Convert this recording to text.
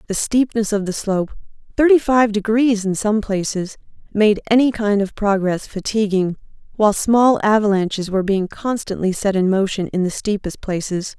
the steepness of the slope, 35 degrees in some places, made any kind of progress fatiguing, while small avalanches were being constantly set in motion in the steepest places.